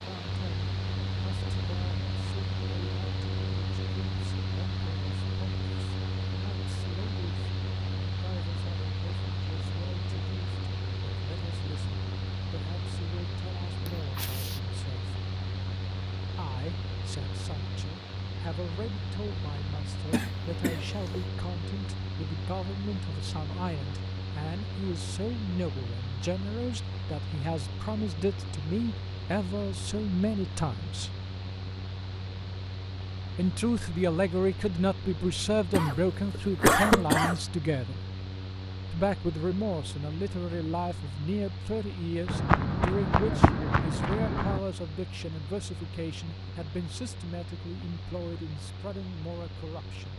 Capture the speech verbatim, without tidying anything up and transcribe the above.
said Sancho, have already told my master that I shall be content with the government of some island, and he is so noble and generous that he has promised it to me ever so many times. In truth, the allegory could not be preserved and broken through the ten lines together. Back with remorse in a literary life of near thirty years, during which his rare powers of diction and versification had been systematically employed in spreading moral corruption.